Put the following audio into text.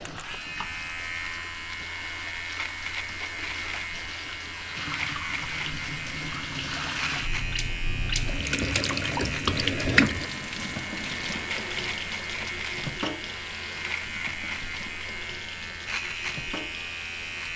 (no speech)